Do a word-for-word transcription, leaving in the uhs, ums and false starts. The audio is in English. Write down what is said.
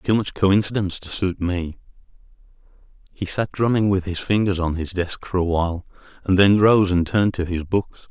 Too much coincidence to suit me. He sat drumming with his fingers on his desk for a while, and then rose and turned to his books.